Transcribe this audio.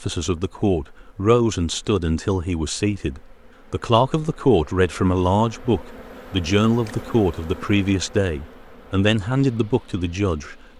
officers of the court rose and stood until he was seated. The clerk of the court read from a large book the journal of the court of the previous day, and then handed the book to the judge,